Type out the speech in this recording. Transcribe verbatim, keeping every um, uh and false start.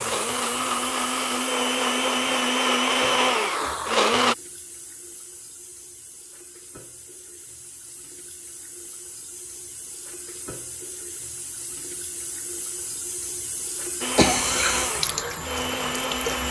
(no speech)